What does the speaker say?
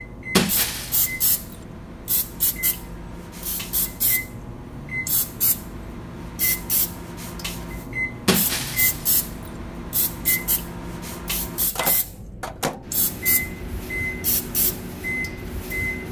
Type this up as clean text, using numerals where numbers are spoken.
(no speech)